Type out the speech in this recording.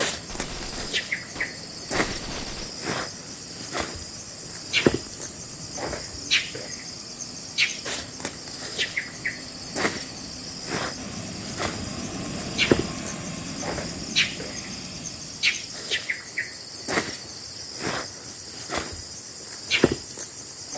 (no speech)